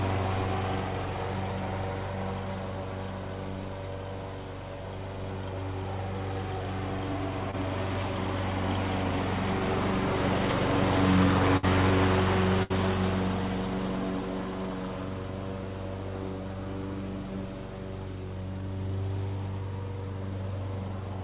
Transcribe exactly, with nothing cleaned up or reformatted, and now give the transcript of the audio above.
(no speech)